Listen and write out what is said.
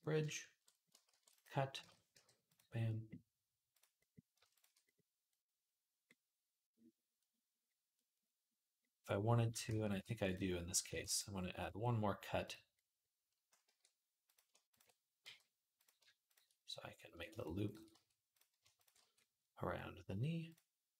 bridge, cut, bam. If I wanted to, and I think I do in this case, I want to add one more cut so I can make the loop around the knee.